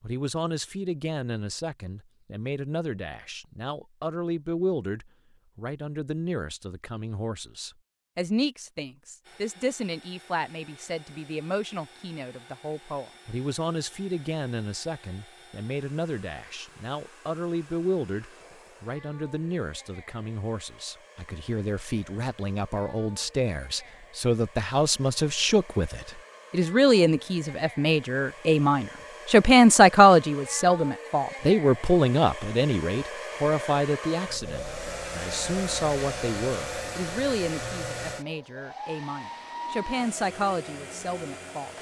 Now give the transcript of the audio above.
But he was on his feet again in a second and made another dash, now utterly bewildered, right under the nearest of the coming horses. As Niecks thinks, this dissonant E-flat may be said to be the emotional keynote of the whole poem. But he was on his feet again in a second and made another dash, now utterly bewildered, right under the nearest of the coming horses. I could hear their feet rattling up our old stairs, so that the house must have shook with it. It is really in the keys of F major, A minor. Chopin's psychology was seldom at fault. They were pulling up, at any rate, horrified at the accident. I soon saw what they were. It is really in the keys of F major, A minor. Chopin's psychology was seldom at fault.